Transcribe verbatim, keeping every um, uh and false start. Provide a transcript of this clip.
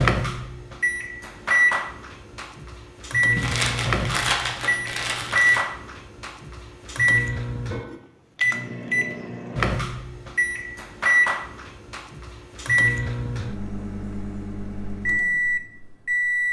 (no speech)